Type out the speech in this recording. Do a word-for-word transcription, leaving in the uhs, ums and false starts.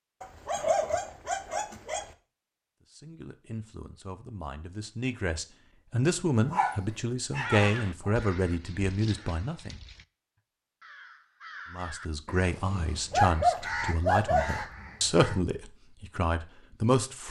The singular influence over the mind of this negress, and this woman, habitually so gay and forever ready to be amused by nothing. The master's grey eyes chanced to alight on her. "Certainly," he cried, "the most